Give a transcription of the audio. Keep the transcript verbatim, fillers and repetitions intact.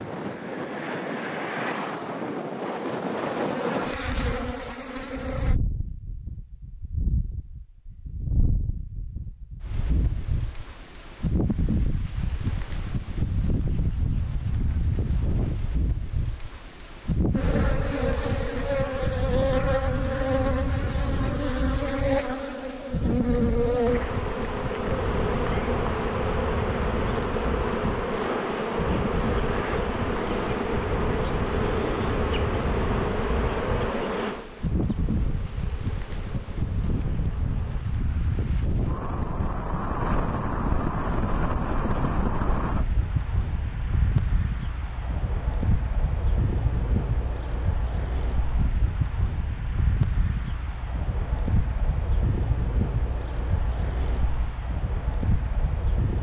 (no speech)